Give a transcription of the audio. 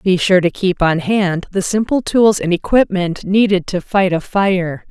Be sure to keep on hand the simple tools and equipment needed to fight a fire.